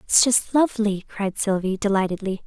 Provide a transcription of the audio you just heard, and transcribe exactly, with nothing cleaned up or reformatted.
It's just lovely, cried Sylvie delightedly.